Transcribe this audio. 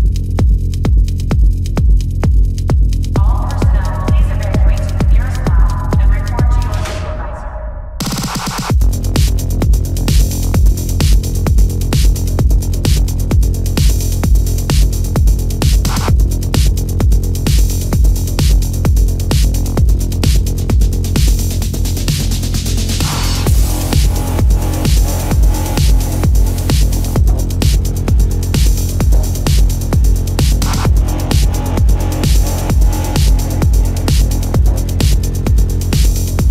(no speech)